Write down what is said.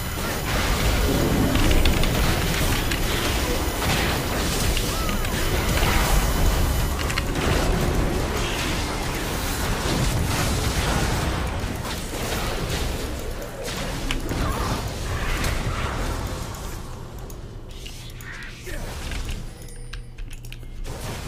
(no speech)